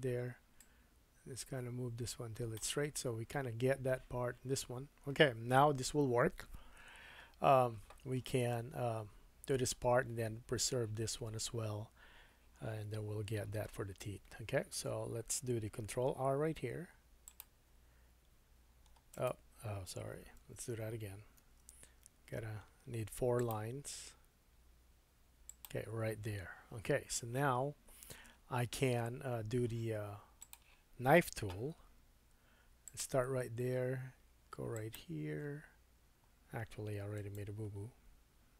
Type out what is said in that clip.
there. Let's kind of move this one till it's straight, so we kind of get that part. This one, okay, now this will work. We can do this part and then preserve this one as well, and then we'll get that for the teeth. Okay, so let's do the Control R right here. Oh, sorry, let's do that again. Need 4 lines. Okay, right there. Okay, so now I can do the knife tool. Start right there, go right here. Actually, I already made a boo-boo.